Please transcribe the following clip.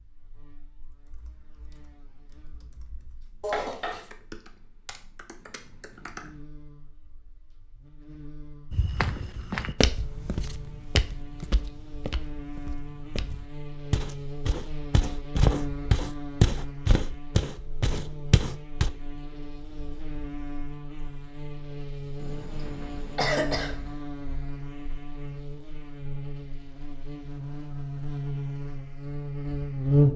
(no speech)